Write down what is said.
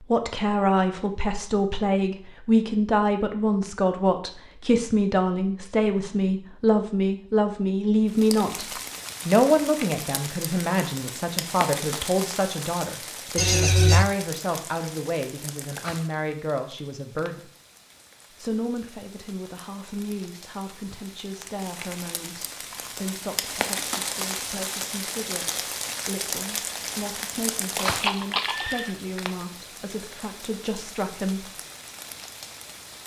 What care I for pest or plague? We can die but once, God wot. Kiss me, darling, stay with me, love me, leave me not. No one looking at them could have imagined that such a father could have told such a daughter that she must marry herself out of the way because as an unmarried girl she was a burden. Sir Norman favoured him with a half-amused, half-contemptuous stare for a moment, then stopped protectively to purchase some cigarettes, lit them, and after smoking for a few minutes, pleasantly remarked, as if the fact had just struck him,